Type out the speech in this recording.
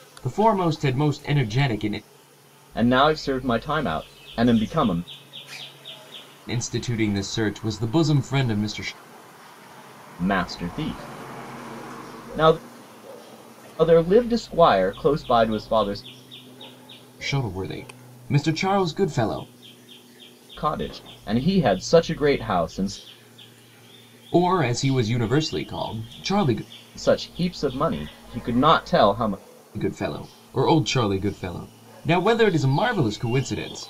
The foremost and most energetic in it. And now I've served my time out, and am become instituting this search was the bosom friend of Mr. Master Thief. Now, there lived a squire close by to his father's Shuttleworthy, Mr. Charles Goodfellow cottage, and he had such a great house, and or, as he was universally called, Charlie such heaps of money, he could not tell how much Goodfellow, or Old Charlie Goodfellow. Now, whether it is a marvelous coincidence,